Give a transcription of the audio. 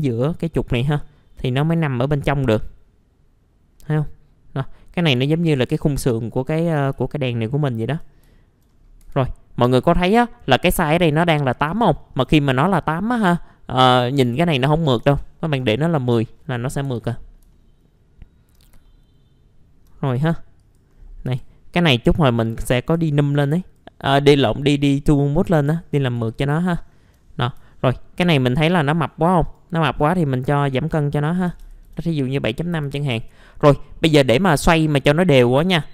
giữa cái trục này ha, thì nó mới nằm ở bên trong được. Thấy không? Đó, cái này nó giống như là cái khung sườn của cái đèn này của mình vậy đó. Rồi, mọi người có thấy á, là cái size ở đây nó đang là 8 không? Mà khi mà nó là 8 á ha, nhìn cái này nó không mượt đâu. Các bạn để nó là 10 là nó sẽ mượt à. Rồi ha. Này, cái này chút hồi mình sẽ có đi num lên đấy. Đi turbo mode lên đó, đi làm mượt cho nó ha. Đó. Rồi, cái này mình thấy là nó mập quá không? Nó mập quá thì mình cho giảm cân cho nó ha. Ví dụ như 7.5 chẳng hạn. Rồi, bây giờ để mà xoay mà cho nó đều quá nha,